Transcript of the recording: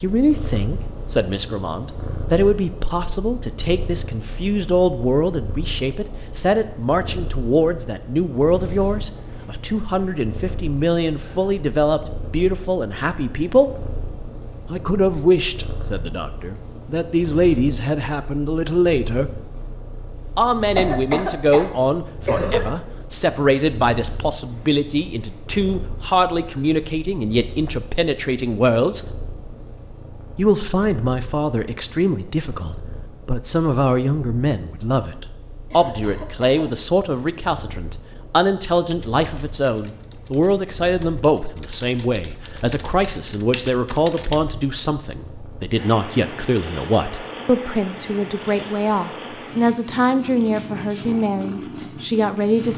"You really think," said Miss Gramont, "that it would be possible to take this confused old world and reshape it, set it marching towards that new world of yours, of 250 million fully developed, beautiful and happy people?" "I could have wished," said the doctor, "that these ladies had happened a little later." "Are men and women to go on forever, separated by this possibility into two hardly communicating and yet interpenetrating worlds?" "You will find my father extremely difficult, but some of our younger men would love it." Obdurate clay with a sort of recalcitrant, unintelligent life of its own, the world excited them both in the same way, as a crisis in which they were called upon to do something, they did not yet clearly know what. A prince who lived a great way off, and as the time drew near for her to be married, she got ready to